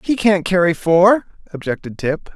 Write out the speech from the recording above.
He can't carry 4, objected Tip.